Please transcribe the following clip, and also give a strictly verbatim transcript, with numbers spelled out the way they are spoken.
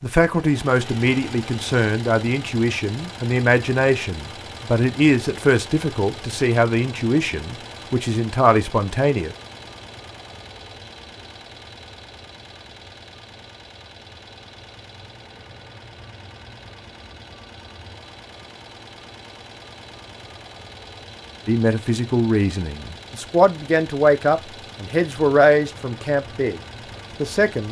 The faculties most immediately concerned are the intuition and the imagination, but it is at first difficult to see how the intuition, which is entirely spontaneous, the metaphysical reasoning. The squad began to wake up and heads were raised from Camp Bed. The second